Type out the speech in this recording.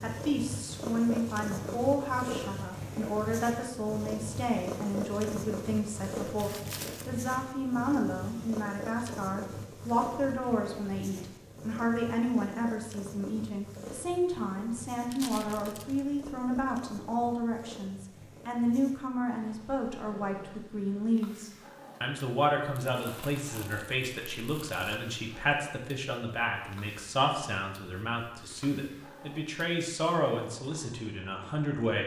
At feasts, when we find the whole house shut up, in order that the soul may stay and enjoy the good things set before. The Zafi Manalo in Madagascar lock their doors when they eat, and hardly anyone ever sees them eating. At the same time, sand and water are freely thrown about in all directions, and the newcomer and his boat are wiped with green leaves. Sometimes the water comes out of the places in her face that she looks at, and then she pats the fish on the back and makes soft sounds with her mouth to soothe it. It betrays sorrow and solicitude in 100 ways.